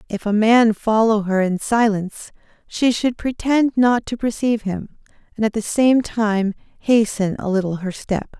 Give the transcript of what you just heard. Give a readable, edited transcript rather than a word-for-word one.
If a man follow her in silence, she should pretend not to perceive him, and at the same time hasten a little her step.